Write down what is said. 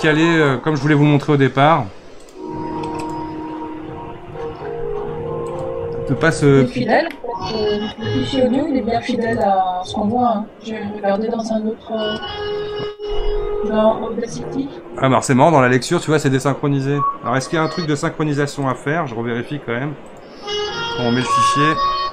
calé comme je voulais vous le montrer au départ. De pas se... fidèle. Le fichier audio, il est bien fidèle à ce qu'on voit. Hein. J'ai regardé dans un autre... dans Audacity. Ah bah c'est marrant, dans la lecture, tu vois, c'est désynchronisé. Alors est-ce qu'il y a un truc de synchronisation à faire? Je revérifie quand même. Quand on met le fichier...